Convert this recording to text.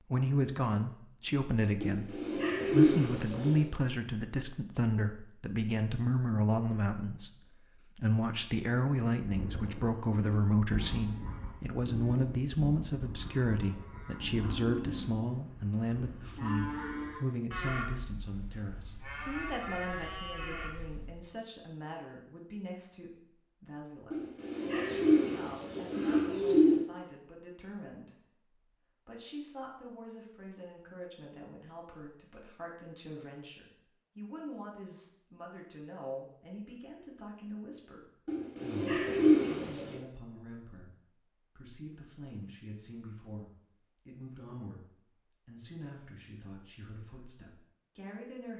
When he was gone, she opened it again, listened with a gloomy pleasure to the distant thunder that began to murmur along the mountains, and watched the arrowy lightnings which broke over the remoter scene. It was in one of these moments of obscurity that she observed a small and lambent flame moving at some distance on the terrace. To me, that Madame Ratignolle's opinion in such a matter would be next to valueless. She herself had not only decided but determined. But she sought the words of praise and encouragement that would help her to put heart into a venture. He wouldn't want his mother to know, and he began to talk in a whisper. Jeanne, looking upon the rampart, perceived the flame she had seen before. It moved onward, and soon after she thought she heard a footstep. Carried in her